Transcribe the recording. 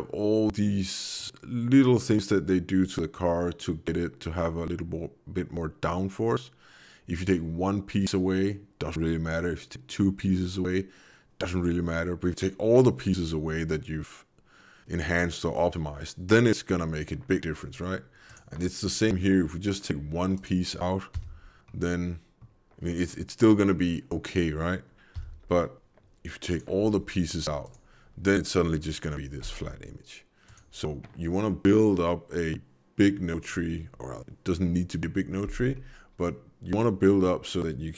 all these little things that they do to the car to get it to have a bit more downforce. If you take one piece away, doesn't really matter. If you take 2 pieces away, doesn't really matter. But if you take all the pieces away that you've enhanced or optimized, then it's gonna make a big difference, right? And it's the same here. If we just take one piece out, then I mean it's still gonna be okay, right? But if you take all the pieces out, then it's suddenly just gonna be this flat image. So you want to build up a big node tree, or it doesn't need to be a big node tree, but you want to build up so that you